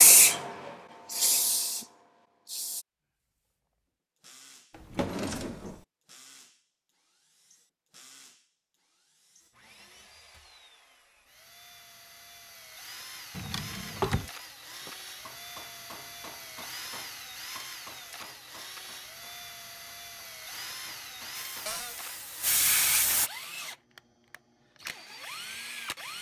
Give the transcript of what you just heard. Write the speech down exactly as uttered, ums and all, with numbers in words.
(no speech)